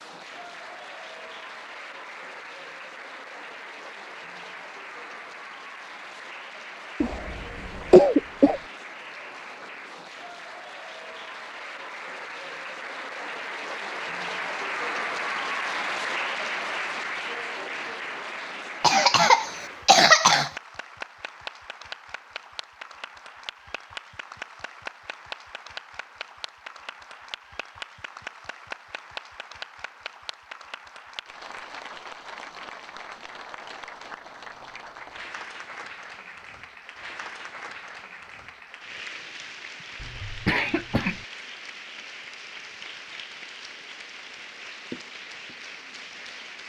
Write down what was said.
(no speech)